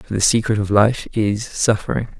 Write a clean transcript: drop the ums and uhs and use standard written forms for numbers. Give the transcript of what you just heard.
For the secret of life is suffering.